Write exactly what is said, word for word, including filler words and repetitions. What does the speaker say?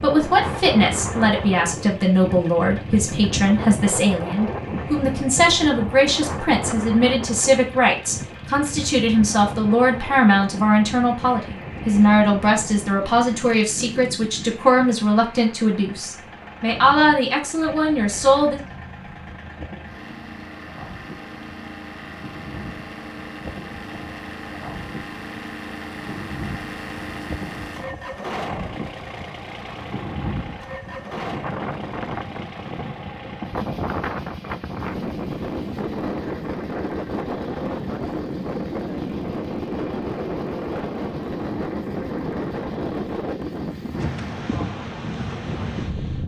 But with what fitness, let it be asked of the noble lord, his patron, has this alien, whom the concession of a gracious prince has admitted to civic rights, constituted himself the lord paramount of our internal polity? His marital breast is the repository of secrets which decorum is reluctant to adduce. May Allah, the Excellent One, your soul...